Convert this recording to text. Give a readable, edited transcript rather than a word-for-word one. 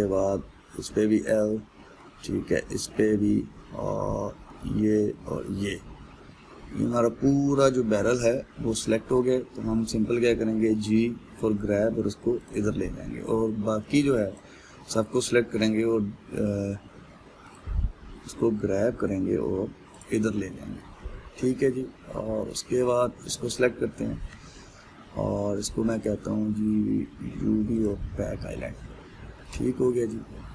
के बाद इस पे भी L, ठीक है, इस पे भी, और ये हमारा पूरा जो बैरल है वो सिलेक्ट हो गया। तो हम सिंपल क्या करेंगे, G फॉर ग्रैब और उसको इधर ले जाएंगे, और बाकी जो है सबको सिलेक्ट करेंगे और इसको ग्रैब करेंगे और इधर ले जाएंगे, ठीक है जी। और उसके बाद इसको सिलेक्ट करते हैं और इसको मैं कहता हूँ जी UV और बैक आइलैंड, ठीक हो गया जी।